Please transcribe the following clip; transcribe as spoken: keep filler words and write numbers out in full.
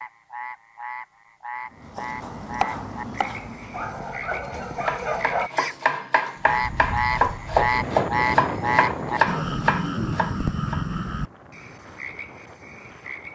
(no speech)